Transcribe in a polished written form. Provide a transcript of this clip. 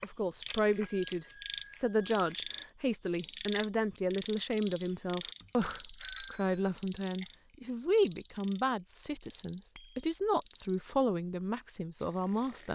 "Of course, pray be seated," said the Judge, hastily, and evidently a little ashamed of himself. "Oh," cried La Fontaine, "if we become bad citizens, it is not through following the maxims of our master.